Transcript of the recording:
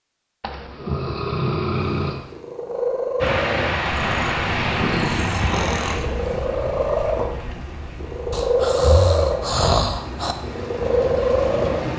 (no speech)